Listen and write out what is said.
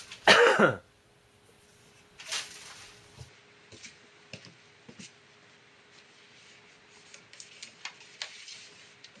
(no speech)